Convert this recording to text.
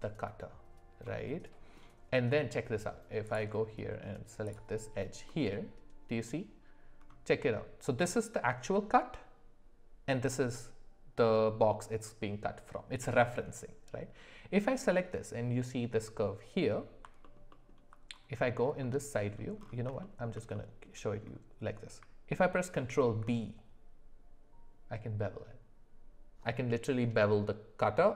the cutter, right? And then check this out. If I go here and select this edge here, do you see? Check it out. So this is the actual cut, and this is the box it's being cut from. It's referencing, right? If I select this and you see this curve here, if I go in this side view, you know what? I'm just going to show you like this. If I press Control B, I can bevel it. I can literally bevel the cutter